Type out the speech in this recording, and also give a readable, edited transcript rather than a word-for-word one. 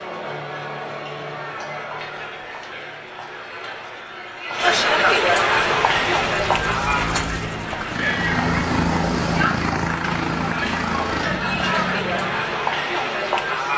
(no speech)